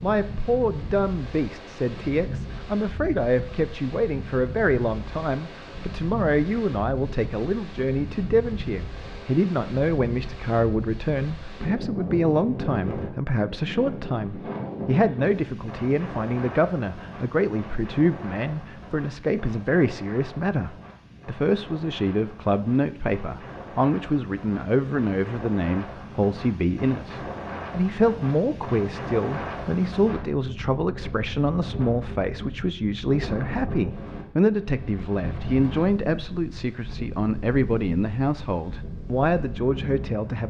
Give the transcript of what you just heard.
"My poor dumb beast," said T. X., "I'm afraid I have kept you waiting for a very long time, but tomorrow you and I will take a little journey to Devonshire." He did not know when Mr. Kara would return. Perhaps it would be a long time, and perhaps a short time. He had no difficulty in finding the governor, a greatly perturbed man, for an escape is a very serious matter. The first was a sheet of club notepaper, on which was written over and over the name Halsey B. Innes. And he felt more queer still when he saw that there was a troubled expression on the small face which was usually so happy. When the detective left, he enjoined absolute secrecy on everybody in the household. Wired the George Hotel to have